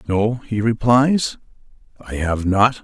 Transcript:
"No," he replies, "I have not."